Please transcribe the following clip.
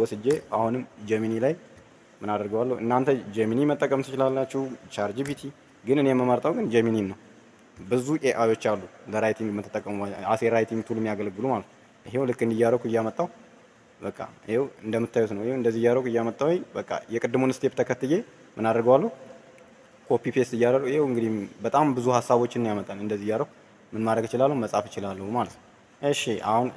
ወስጄ አሁንም ጀሚኒ ላይ ምን አደርጋለሁ እናንተ ጀሚኒ መጠቀም ትችላላችሁ ቻርጂቢቲ ግን እኔ የምመርጠው ግን ጀሚኒ ነው ብዙ ኤአዮች አሉ ለራይቲንግ መተጠቀሙ አሴ ራይቲንግ ቱል የሚያገለግሉ ማለት ይሄው ልክ እንዲያረኩ ያመጣው በቃ ይሄው እንደምታዩት ነው ይሄው እንደዚህ ያረኩ ያመጣው በቃ የቅድሙን ስቴፕ ተከትዬ ምን አደርጋለሁ ኮፒ ፔስት ያደረኩ ይሄው እንግዲህ በጣም ብዙ ሐሳቦችን ያመጣል እንደዚህ ያረኩ ምን ማድረግ ይችላል መጻፍ ይችላል ማለት እሺ አሁን